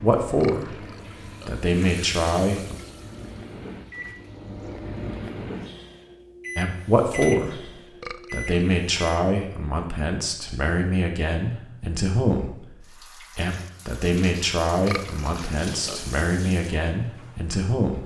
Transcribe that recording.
What for? That they may try? And what for? That they may try a month hence to marry me again? And to whom? And that they may try a month hence to marry me again? And to whom?